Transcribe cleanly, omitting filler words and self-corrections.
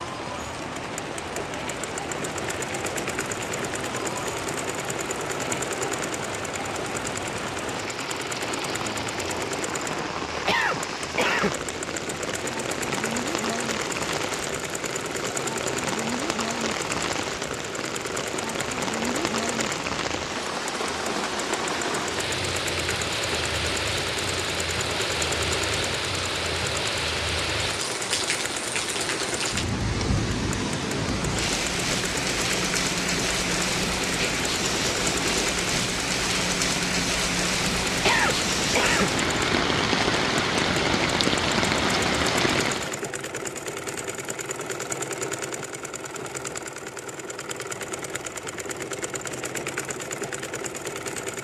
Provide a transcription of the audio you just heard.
(no speech)